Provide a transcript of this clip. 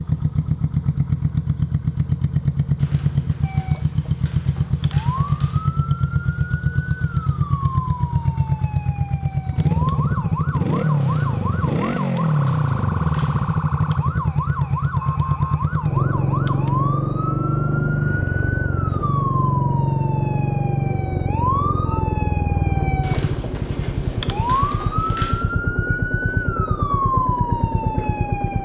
(no speech)